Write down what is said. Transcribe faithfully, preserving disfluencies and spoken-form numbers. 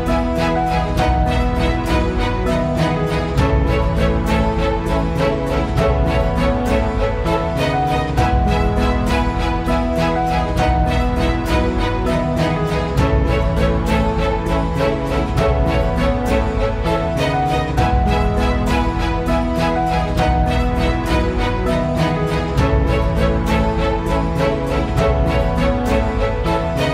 (no speech)